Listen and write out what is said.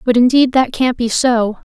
But indeed that can't be so.